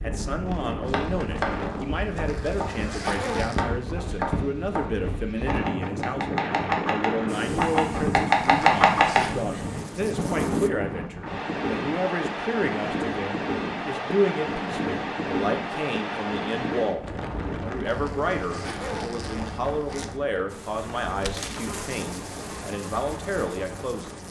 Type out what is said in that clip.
Had San Juan only known it, he might have had a better chance of breaking down my resistance through another bit of femininity in his household. A little 9-year-old Princess Brunhilde, his daughter. It is quite clear, I venture, that whoever is clearing us to him is doing it peacefully. The light came from the end wall. It grew ever brighter until its intolerable glare caused my eyes to faint, and involuntarily I closed them.